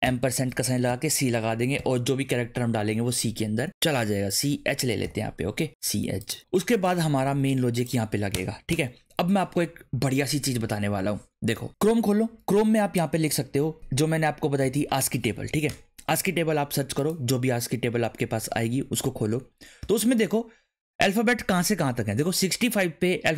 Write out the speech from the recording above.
Ampersand का sign लगा के सी लगा देंगे और जो भी कैरेक्टर हम डालेंगे वो सी के अंदर चला जाएगा। CH ले लेते हैं यहाँ पे, ओके CH। उसके बाद हमारा मेन लॉजिक यहाँ पे लगेगा, ठीक है। अब मैं आपको एक बढ़िया सी चीज बताने वाला हूँ। देखो क्रोम खोलो, क्रोम में आप यहाँ पे लिख सकते हो जो मैंने आपको बताई थी ASCII टेबल, ठीक है। ASCII टेबल आप सर्च करो, जो भी ASCII टेबल आपके पास आएगी उसको खोलो। तो उसमें देखो अल्फाबेट कहाँ से कहाँ तक है। देखो 65 पे